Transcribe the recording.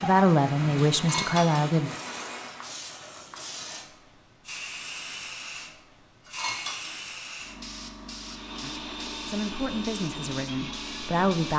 About 11, they wish Mr. Carlyle good. Some important business has arisen, but I will be back.